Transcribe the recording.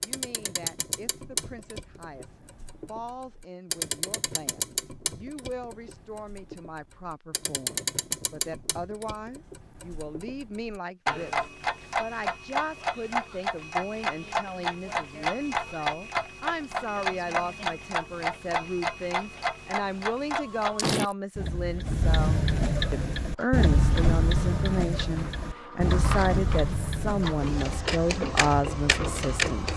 you mean that if the Princess Hyacinth falls in with your plan, you will restore me to my proper form, but that otherwise you will leave me like this. But I just couldn't think of going and telling Mrs. Lynde so. I'm sorry I lost my temper and said rude things, and I'm willing to go and tell Mrs. Lynde so. Earnestly on this information and decided that someone must go to Ozma's assistance.